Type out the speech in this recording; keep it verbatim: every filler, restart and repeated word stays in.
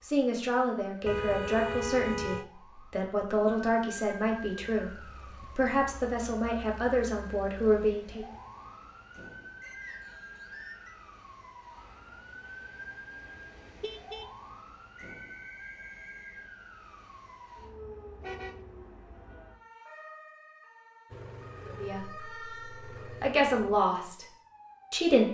Seeing Estrella there gave her a dreadful certainty that what the little darky said might be true. Perhaps the vessel might have others on board who were being taken. I guess I'm lost. She didn't